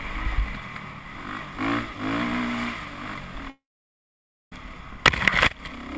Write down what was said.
(no speech)